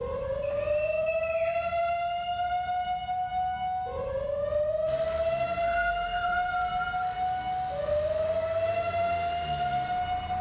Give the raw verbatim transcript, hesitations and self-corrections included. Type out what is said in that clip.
(no speech)